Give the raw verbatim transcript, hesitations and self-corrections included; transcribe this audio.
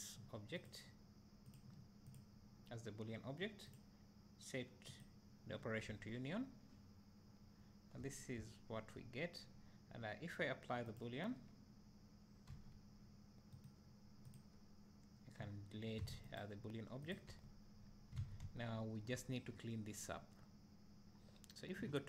object as the boolean object, set the operation to union, and this is what we get. And uh, if I apply the boolean, I can delete uh, the boolean object. Now we just need to clean this up. So if we go to